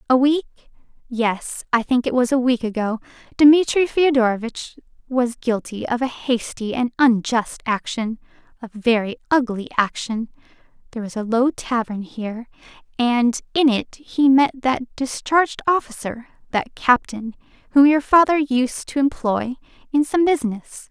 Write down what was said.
A week? Yes, I think it was a week ago. Dmitri Fyodorovich was guilty of a hasty and unjust action, a very ugly action. There was a low tavern here, and in it he met that discharged officer, that captain, whom your father used to employ in some business.